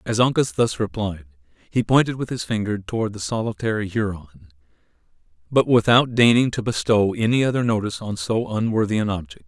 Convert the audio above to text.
As Uncas thus replied, he pointed with his finger toward the solitary Huron, but without deigning to bestow any other notice on so unworthy an object.